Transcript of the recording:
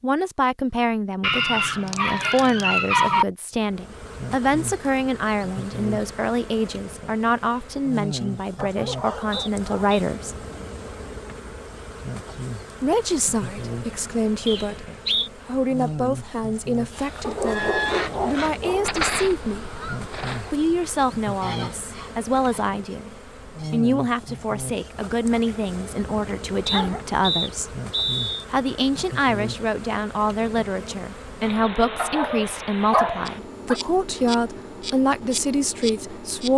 One is by comparing them with the testimony of foreign writers of good standing. Events occurring in Ireland in those early ages are not often mentioned by British or continental writers. "Regicide!" exclaimed Hubert, holding up both hands in affected horror. "Do my ears deceive me?" But you yourself know all this, as well as I do, and you will have to forsake a good many things in order to attain to others. How the ancient Irish wrote down all their literature, and how books increased and multiplied. The courtyard, unlike the city streets, swarmed